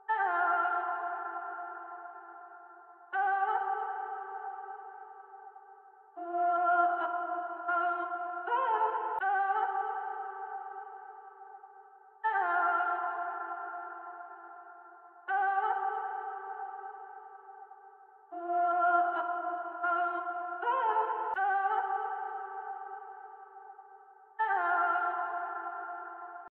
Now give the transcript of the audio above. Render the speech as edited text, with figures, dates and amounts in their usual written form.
(no speech)